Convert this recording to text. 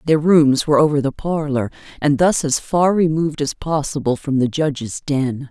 Their rooms were over the parlor, and thus as far removed as possible from the judge's den.